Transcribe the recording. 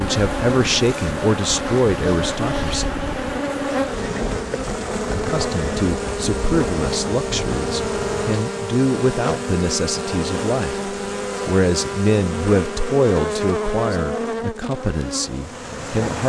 which have ever shaken or destroyed aristocracy. Accustomed to superfluous luxuries can do without the necessities of life, whereas men who have toiled to acquire a competency can